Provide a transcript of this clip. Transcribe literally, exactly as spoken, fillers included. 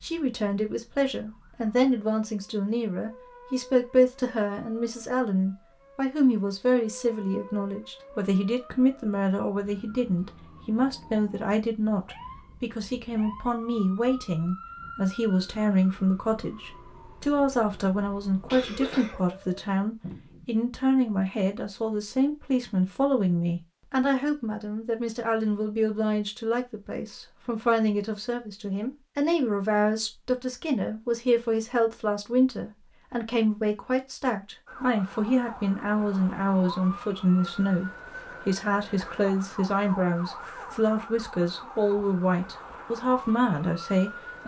She returned it with pleasure, and then advancing still nearer, he spoke both to her and Missus Allen, by whom he was very civilly acknowledged. Whether he did commit the murder or whether he didn't, he must know that I did not, because he came upon me waiting, as he was tearing from the cottage. Two hours after, when I was in quite a different part of the town, in turning my head I saw the same policeman following me. And I hope, madam, that Mister Allen will be obliged to like the place, from finding it of service to him. A neighbour of ours, Doctor Skinner, was here for his health last winter, and came away quite stout. Aye, for he had been hours and hours on foot in the snow. His hat, his clothes, his eyebrows, his large whiskers, all were white. Was half mad, I say,